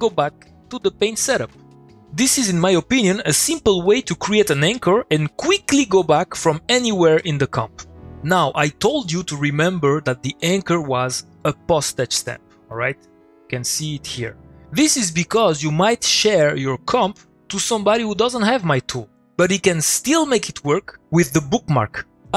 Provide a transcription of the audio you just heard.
go back to the paint setup. This is, in my opinion, a simple way to create an anchor and quickly go back from anywhere in the comp. Now, I told you to remember that the anchor was a postage stamp, alright? You can see it here. This is because you might share your comp to somebody who doesn't have my tool, but he can still make it work with the bookmark.